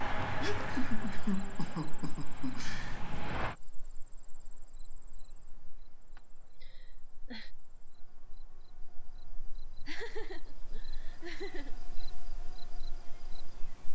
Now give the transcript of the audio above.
(no speech)